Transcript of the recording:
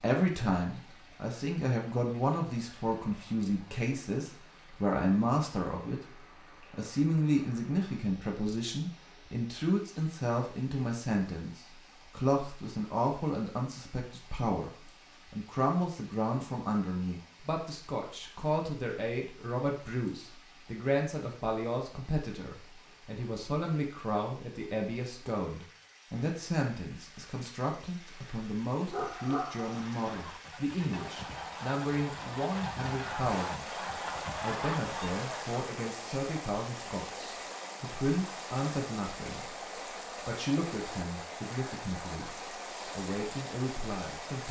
Every time I think I have got one of these 4 confusing cases where I am master of it, a seemingly insignificant preposition intrudes itself into my sentence, clothed with an awful and unsuspected power, and crumbles the ground from under me. But the Scotch called to their aid Robert Bruce, the grandson of Ballion's competitor, and he was solemnly crowned at the Abbey of Scone. And that sentence is constructed upon the most approved German model, the English, numbering 100,000. I therefore fought against 30,000 Scots. The prince answered nothing, but she looked at him significantly, awaiting a reply.